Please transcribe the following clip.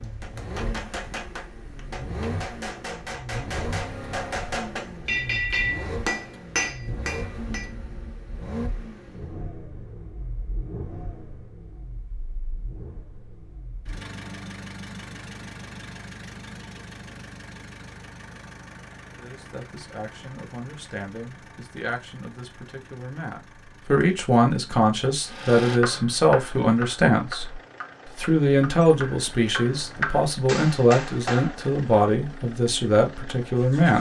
That this action of understanding is the action of this particular man. For each one is conscious that it is himself who understands. Through the intelligible species, the possible intellect is linked to the body of this or that particular man.